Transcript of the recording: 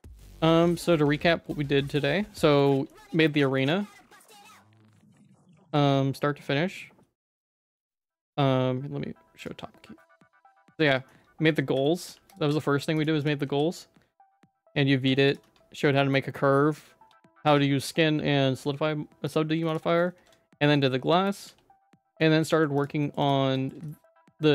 So to recap what we did today, so made the arena, start to finish. Let me show top key. So yeah, made the goals. That was the first thing we did, was made the goals. And UV'd it, showed how to make a curve, how to use skin and solidify a sub-D modifier, and then did the glass, and then started working on